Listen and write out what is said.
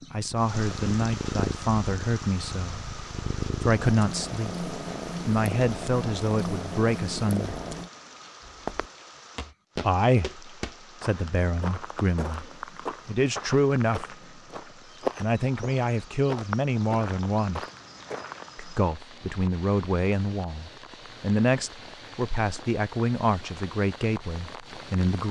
I saw her the night thy father hurt me so, for I could not sleep. My head felt as though it would break asunder. "Aye," said the Baron grimly, "it is true enough, and I think me I have killed many more than one." Gulf between the roadway and the wall, and the next were past the echoing arch of the great gateway, and in the